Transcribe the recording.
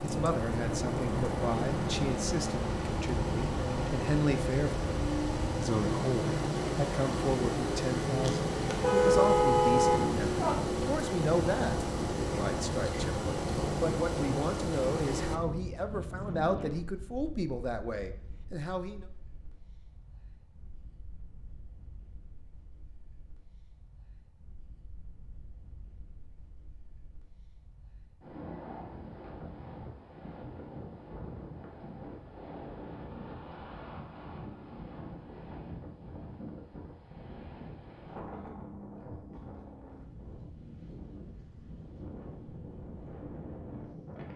His mother had something put by that she insisted on contributing, and Henley Fairford, his own accord, had come forward with $10,000. It was awfully decent of him. Of course we know that, replied Striped Chipmunk. But what we want to know is how he ever found out that he could fool people that way, and how he...